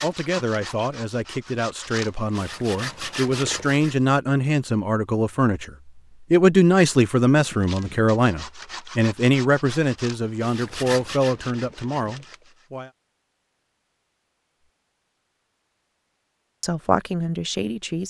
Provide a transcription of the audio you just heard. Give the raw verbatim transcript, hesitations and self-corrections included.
Altogether, I thought, as I kicked it out straight upon my floor, it was a strange and not unhandsome article of furniture. It would do nicely for the mess room on the Carolina, and if any representatives of yonder poor old fellow turned up tomorrow, why... Self walking under shady trees